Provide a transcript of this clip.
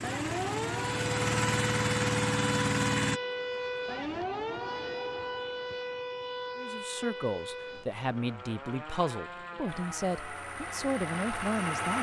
Circles that had me deeply puzzled. Bolton said, "What sort of an earthworm is that?"